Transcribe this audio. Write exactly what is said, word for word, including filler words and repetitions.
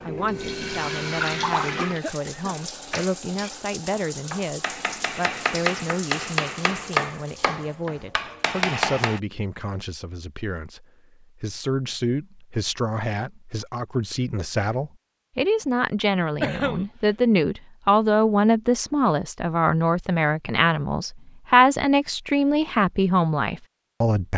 I wanted to tell him that I had a dinner coat at home that looked enough sight better than his, but there is no use in making a scene when it can be avoided. Huggins suddenly became conscious of his appearance. His serge suit, his straw hat, his awkward seat in the saddle. It is not generally known that the newt, although one of the smallest of our North American animals, has an extremely happy home life. All a